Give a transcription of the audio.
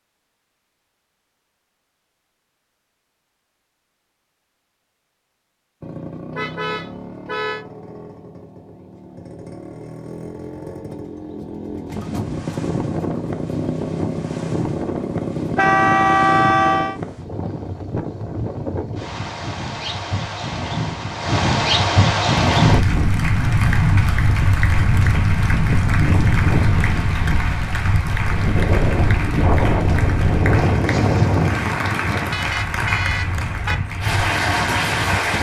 (no speech)